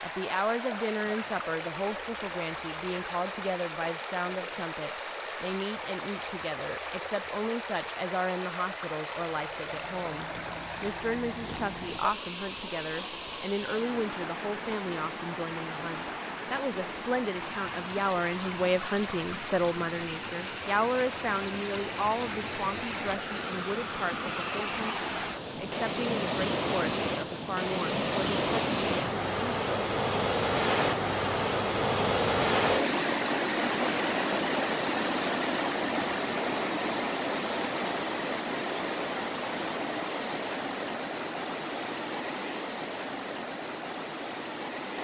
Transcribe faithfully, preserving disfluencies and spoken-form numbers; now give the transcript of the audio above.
At the hours of dinner and supper, the whole Symplegrancy being called together by the sound of trumpet, they meet and eat together, except only such as are in the hospitals or lie sick at home. Mister and Missus Tuffy often hunt together, and in early winter the whole family often join in the hunt. That was a splendid account of Yowler and his way of hunting, said Old Mother Nature. Yowler is found in nearly all of the swampy, brushy, and wooded parts of the whole country, excepting in the great forests of the far north, where his presence is